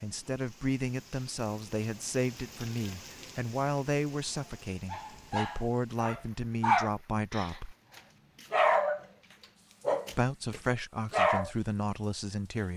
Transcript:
Instead of breathing it themselves, they had saved it for me, and while they were suffocating, they poured life into me drop by drop. Bouts of fresh oxygen through the Nautilus's interior.